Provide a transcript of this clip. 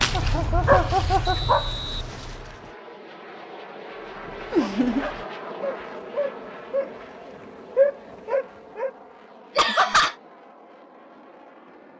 (no speech)